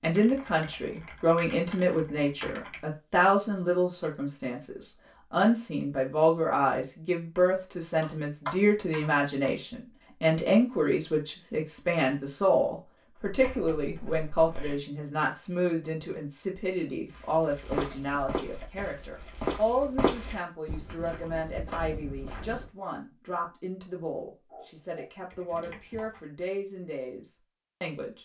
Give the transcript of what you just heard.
And in the country, growing intimate with nature, 1,000 little circumstances, unseen by vulgar eyes, give birth to sentiments dear to the imagination, and enquiries which expand the soul, particularly when cultivation has not smoothed into insipidity all its originality of character. Old Mrs. Temple used to recommend an ivy leaf, just one, dropped into the bowl. She said it kept the water pure for days and days. Language.